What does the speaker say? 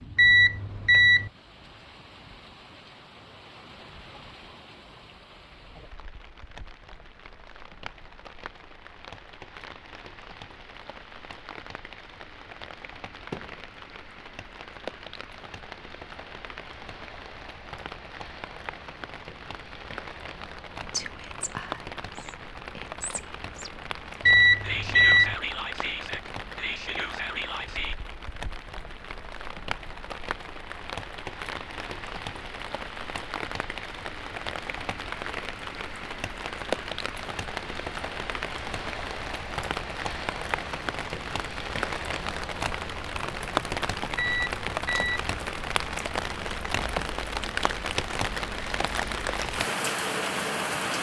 To its eyes, it sees. These shoes very lively. These shoes very lively.